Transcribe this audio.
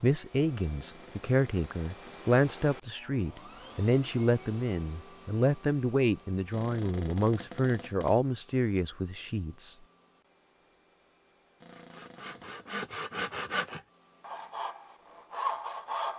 Miss Agins, the caretaker, glanced up the street, and then she let them in, and left them to wait in the drawing room amongst furniture all mysterious with sheets.